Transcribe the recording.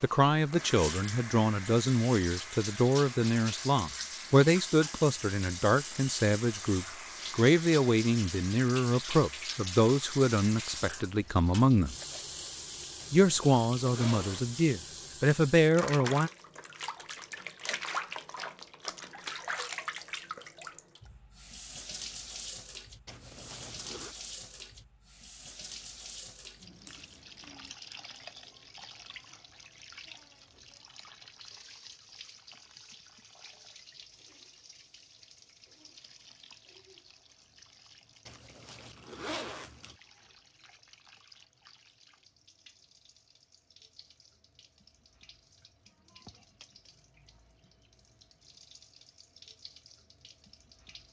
The cry of the children had drawn 12 warriors to the door of the nearest lodge, where they stood clustered in a dark and savage group, gravely awaiting the nearer approach of those who had unexpectedly come among them. Your squaws are the mothers of deer, but if a bear or a wild...